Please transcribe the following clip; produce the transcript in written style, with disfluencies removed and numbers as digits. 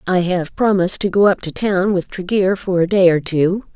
I have promised to go up to town with Tregear for a day or two.